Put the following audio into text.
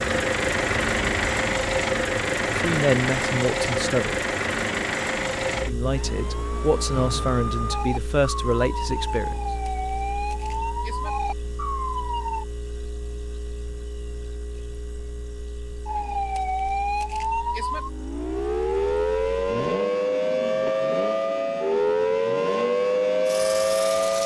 Between then, Nat and Watson studied. Delighted, Watson asked Farrington to be the first to relate his experience.